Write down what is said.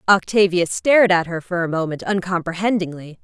Octavia stared at her for a moment uncomprehendingly.